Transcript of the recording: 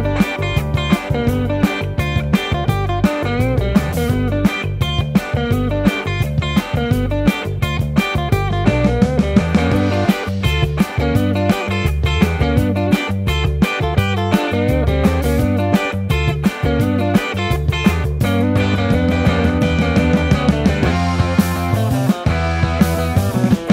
(no speech)